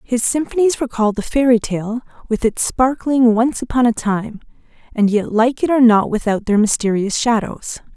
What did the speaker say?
His symphonies recall the fairy tale with its sparkling once upon a time, and yet like it are not without their mysterious shadows.